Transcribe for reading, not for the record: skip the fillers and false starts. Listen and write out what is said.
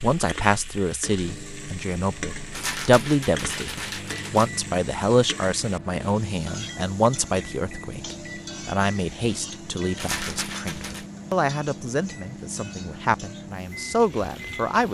Once I passed through a city, Adrianople, doubly devastated, once by the hellish arson of my own hand, and once by the earthquake, and I made haste to leave that place behind me. Well, I had a presentiment that something would happen, and I am so glad, for I was